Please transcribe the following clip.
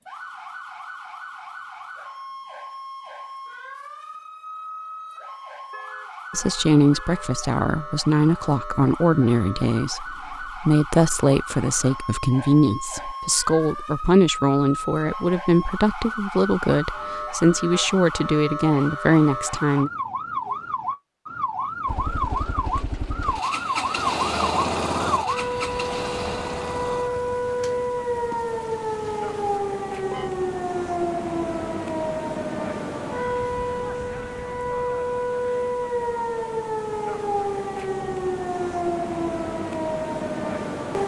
Mrs. Janning's breakfast hour was 9 o'clock on ordinary days, made thus late for the sake of convenience. To scold or punish Roland for it would have been productive of little good, since he was sure to do it again the very next time.